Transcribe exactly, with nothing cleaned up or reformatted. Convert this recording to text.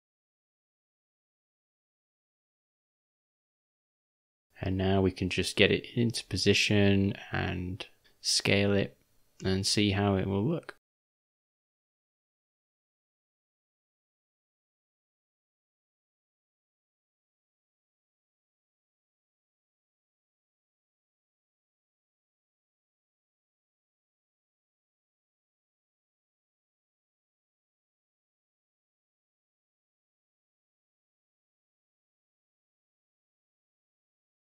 And now we can just get it into position and scale it and see how it will look.